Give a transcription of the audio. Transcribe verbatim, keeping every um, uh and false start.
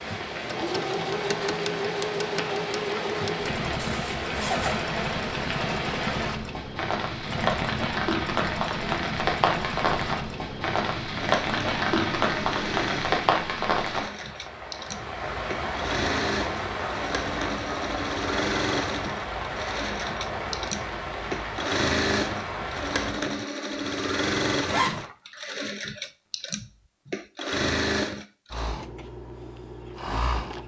(no speech)